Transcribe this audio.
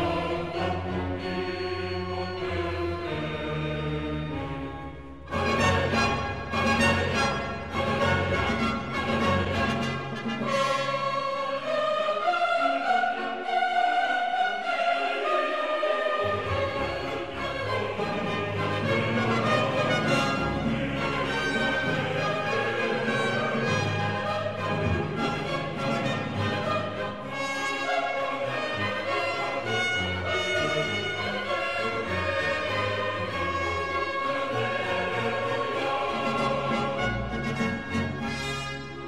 (no speech)